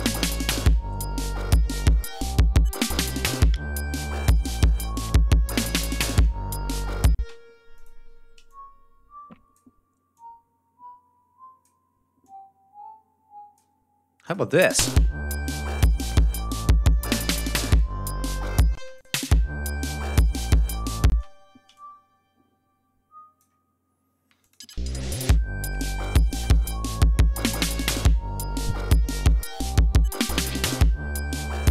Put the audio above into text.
How about this?